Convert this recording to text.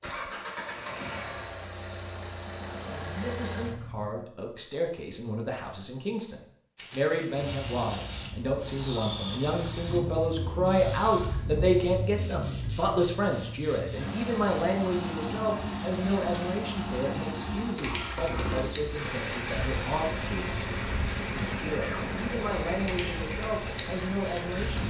A magnificent carved oak staircase in one of the houses in Kingston. Married men have wives and don't seem to want them, and young single fellows cry out that they can't get them. Thoughtless friends jeer at it, and even my landlady herself has no admiration for it and excuses others by the circumstances that her aunt appears to jeer at it. And even my landlady herself has no admiration